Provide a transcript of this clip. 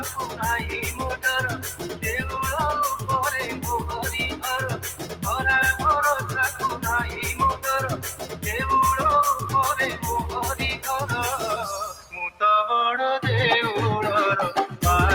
(no speech)